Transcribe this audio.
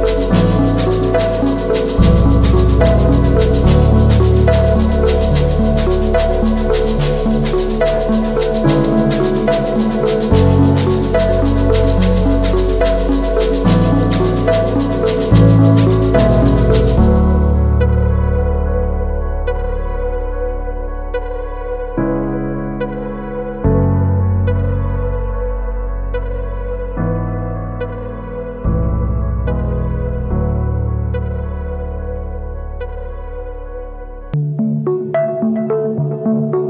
(no speech)